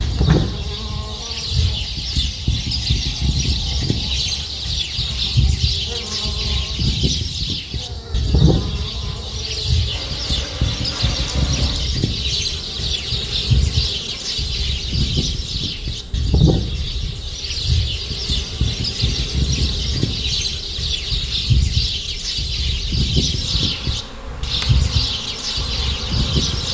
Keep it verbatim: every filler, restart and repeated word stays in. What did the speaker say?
(no speech)